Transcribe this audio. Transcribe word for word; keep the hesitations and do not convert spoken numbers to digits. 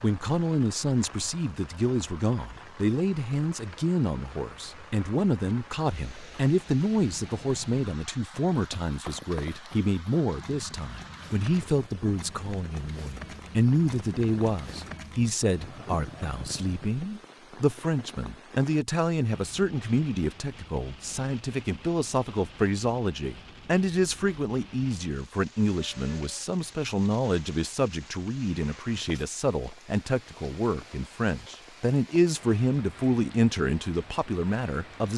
When Conall and his sons perceived that the gillies were gone, they laid hands again on the horse, and one of them caught him. And if the noise that the horse made on the two former times was great, he made more this time. When he felt the birds calling in the morning, and knew that the day was, he said, "Art thou sleeping?" The Frenchman and the Italian have a certain community of technical, scientific, and philosophical phraseology, and it is frequently easier for an Englishman with some special knowledge of his subject to read and appreciate a subtle and technical work in French than it is for him to fully enter into the popular matter of the